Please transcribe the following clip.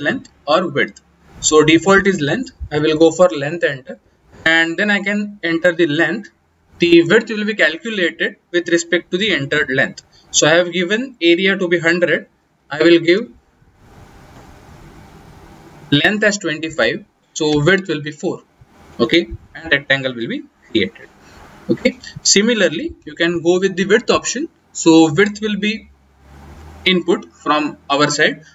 length or width. So default is length. I will go for length, enter, and then I can enter the length. The width will be calculated with respect to the entered length. So I have given area to be 100. I will give length as 25. So width will be 4. Okay, and rectangle will be created. Okay, similarly you can go with the width option. So width will be input from our side.